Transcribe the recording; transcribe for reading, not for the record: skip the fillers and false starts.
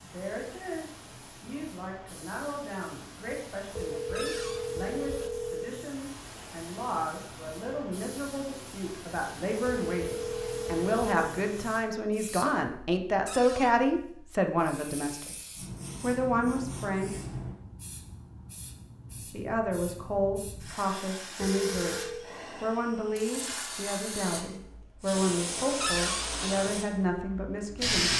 Very good. You'd like to narrow down the great question of race, language, tradition, and laws to a little miserable dispute about labor and wages. And we'll have good times when he's gone. Ain't that so, Caddy? Said one of the domestics. Whether one was frank, the other was cold, cautious, and reserved. Where one believed, the other doubted. Where one was hopeful, the other had nothing but misgivings.